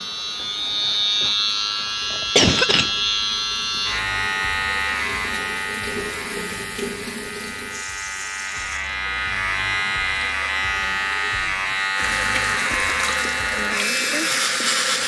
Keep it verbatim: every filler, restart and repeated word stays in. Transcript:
(no speech)